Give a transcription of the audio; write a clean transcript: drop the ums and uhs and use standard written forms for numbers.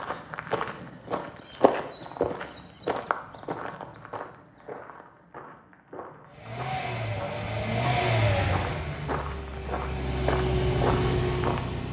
(no speech)